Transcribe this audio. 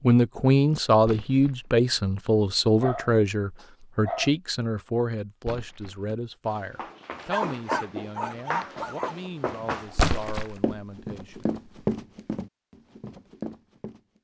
When the queen saw the huge basin full of silver treasure, her cheeks and her forehead flushed as red as fire. "Tell me," said the young man, "what means all this sorrow and lamentation?"